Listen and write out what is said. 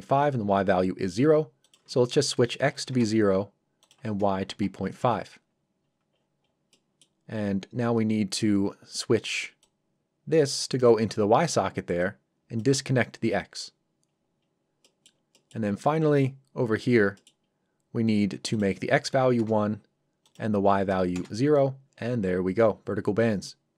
0.5 and the y value is 0. So let's just switch x to be 0 and y to be 0.5. And now we need to switch this to go into the y socket there and disconnect the x. And then finally, over here, we need to make the x value 1 and the y value 0. And there we go, vertical bands.